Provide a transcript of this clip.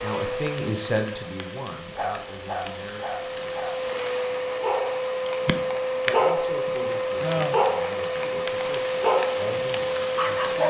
Now a thing is said to be one not only numerically, but also according to a certain quantity or proportion, all the more because